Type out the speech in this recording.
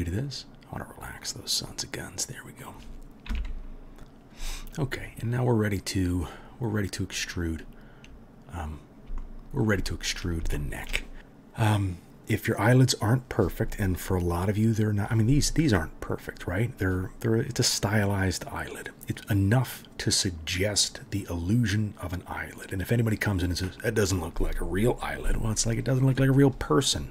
Do this. I want to relax those sons of guns. There we go. Okay, and now we're ready to extrude. We're ready to extrude the neck. If your eyelids aren't perfect, and for a lot of you they're not. I mean, these aren't perfect, right? It's a stylized eyelid. It's enough to suggest the illusion of an eyelid. And if anybody comes in and says it doesn't look like a real eyelid, well, it's like it doesn't look like a real person.